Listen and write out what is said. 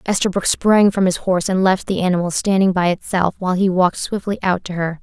Esterbrook sprang from his horse and left the animal standing by itself while he walked swiftly out to her.